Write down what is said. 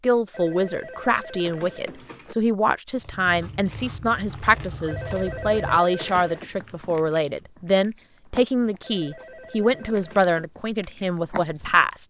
skillful wizard, crafty and wicked. So he watched his time and ceased not his practices till he played Ali Shar the trick before related. Then, taking the key, he went to his brother and acquainted him with what had passed.